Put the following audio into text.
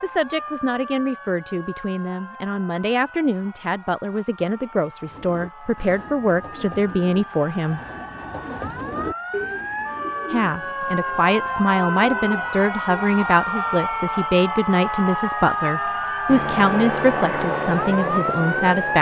The subject was not again referred to between them, and on Monday afternoon Tad Butler was again at the grocery store, prepared for work should there be any for him. Half, and a quiet smile might have been observed hovering about his lips as he bade good night to Mrs. Butler, whose countenance reflected something of his own satisfaction.